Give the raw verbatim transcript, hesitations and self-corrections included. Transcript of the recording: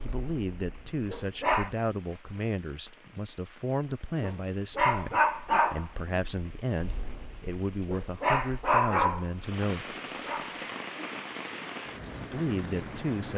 He believed that two such redoubtable commanders must have formed a plan by this time, and perhaps in the end it would be worth a hundred thousand men to know it. He believed that two such